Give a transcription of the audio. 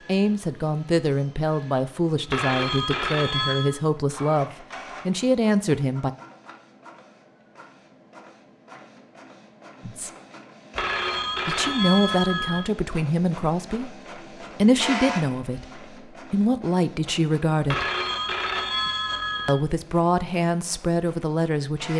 Ames had gone thither impelled by a foolish desire to declare to her his hopeless love, and she had answered him by Did she know of that encounter between him and Crosby? And if she did know of it, in what light did she regard it? With his broad hands spread over the letters which he had